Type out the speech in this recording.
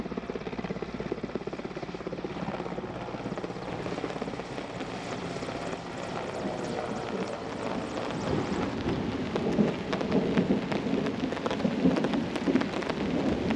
(no speech)